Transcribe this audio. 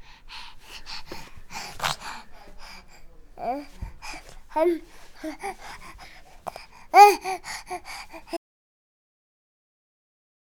(no speech)